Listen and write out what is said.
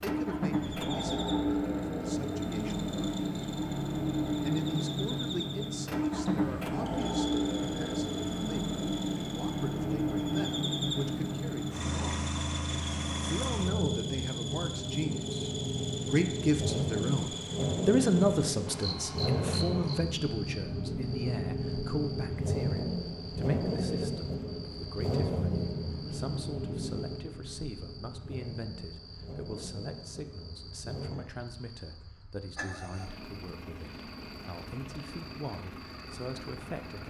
They could have made it easy for subjugation projects. And in these orderly insults, there are obviously parasitic labor and cooperative labor in them, which could carry them along. We all know that they have a Marx genius, great gifts of their own. There is another substance in the form of vegetable germs in the air called bacteria. To make the system of the greatest value, some sort of selective receiver must be invented that will select signals sent from a transmitter that is designed to work with it, about 80 feet wide, so as to effect a